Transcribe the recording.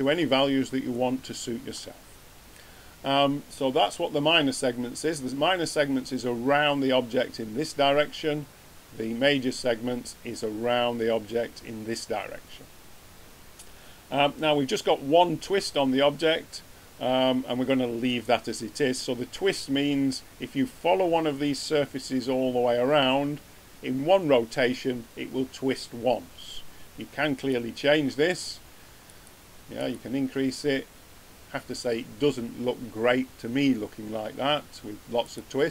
any values that you want to suit yourself. So that's what the minor segments is. The minor segments is around the object in this direction. The major segments is around the object in this direction. Now we've just got one twist on the object, and we're going to leave that as it is. So the twist means if you follow one of these surfaces all the way around, in one rotation it will twist once. You can clearly change this. Yeah, you can increase it. I have to say it doesn't look great to me looking like that with lots of twists.